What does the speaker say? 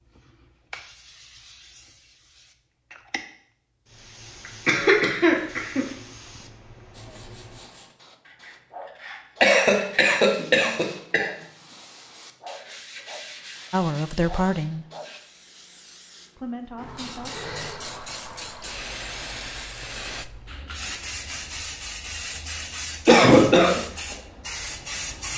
Hour of their parting. Clement Austin Foster.